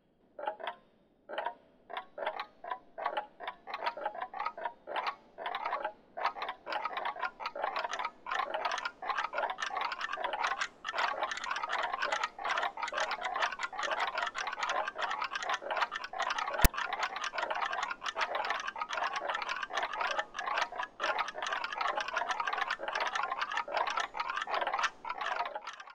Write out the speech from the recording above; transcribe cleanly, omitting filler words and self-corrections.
(no speech)